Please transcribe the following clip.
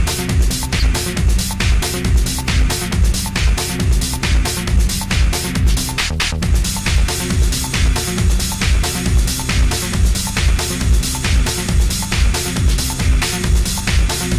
(no speech)